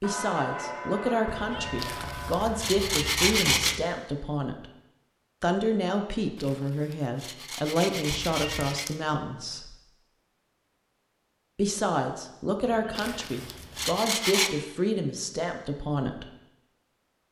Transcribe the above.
Besides, look at our country. God's gift of freedom stamped upon it. Thunder now peeped over her head, and lightning shot across the mountains. Besides, look at our country. God's gift of freedom stamped upon it.